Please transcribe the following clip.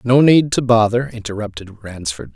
"No need to bother," interrupted Ransford.